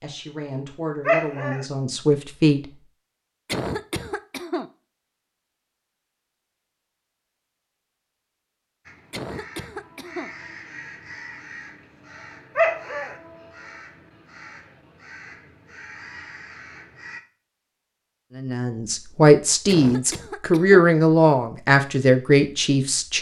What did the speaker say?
as she ran toward her little ones on swift feet. The nuns, white steeds, careering along after their great chief's